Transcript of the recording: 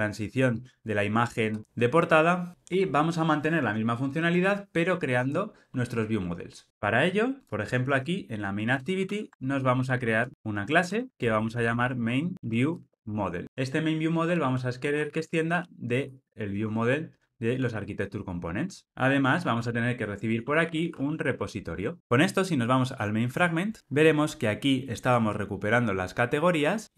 transición de la imagen de portada y vamos a mantener la misma funcionalidad pero creando nuestros ViewModels. Para ello, por ejemplo aquí en la Main Activity nos vamos a crear una clase que vamos a llamar Main View Model. Este Main View Model vamos a querer que extienda del View Model de los Architecture Components. Además, vamos a tener que recibir por aquí un repositorio. Con esto, si nos vamos al Main Fragment, veremos que aquí estábamos recuperando las categorías